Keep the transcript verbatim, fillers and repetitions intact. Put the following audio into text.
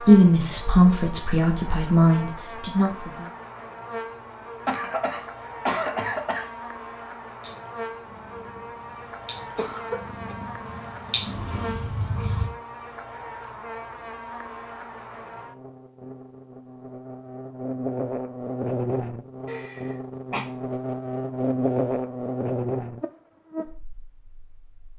Even Missus Pomfret's preoccupied mind did not prevent.